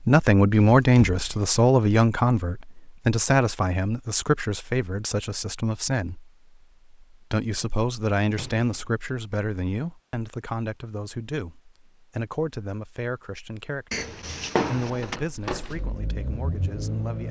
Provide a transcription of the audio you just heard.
Nothing would be more dangerous to the soul of a young convert than to satisfy him that the Scriptures favored such a system of sin. Don't you suppose that I understand the Scriptures better than you, and the conduct of those who do, and accord to them a fair Christian character? In the way of business, frequently take mortgages and levy